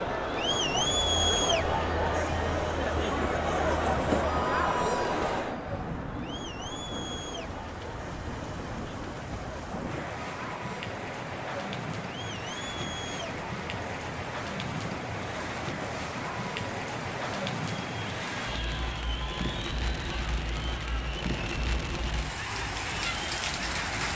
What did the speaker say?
(no speech)